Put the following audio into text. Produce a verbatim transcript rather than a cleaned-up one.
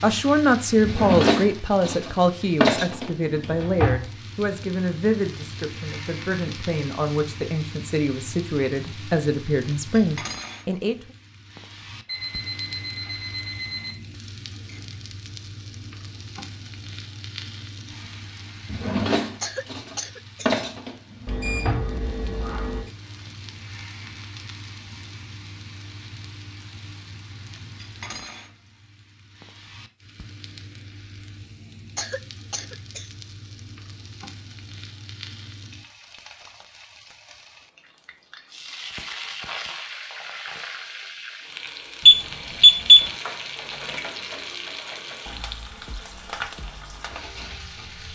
Ashur-natsir Pal's great palace at Kalkhi was excavated by Layard, who has given a vivid description of the verdant plain on which the ancient city was situated, as it appeared in spring. In eight